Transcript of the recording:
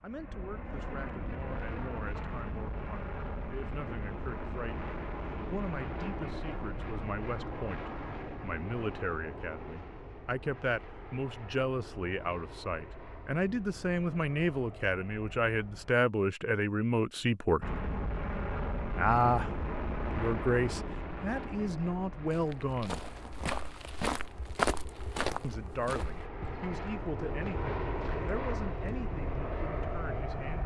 I meant to work this racket more and more as time wore on, if nothing occurred to frighten me. One of my deepest secrets was my West Point, my military academy. I kept that most jealously out of sight. And I did the same with my naval academy, which I had established at a remote seaport. Ah, Your Grace, that is not well done. He's a darling. He was equal to anything. There wasn't anything he couldn't turn his hand